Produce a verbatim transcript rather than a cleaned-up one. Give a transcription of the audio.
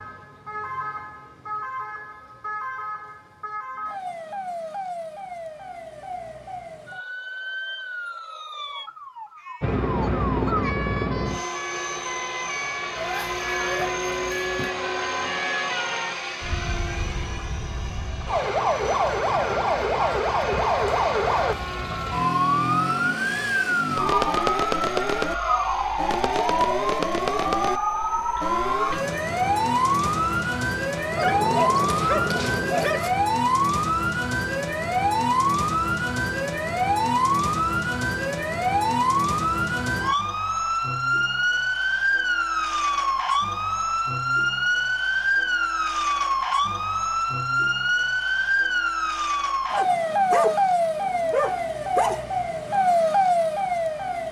(no speech)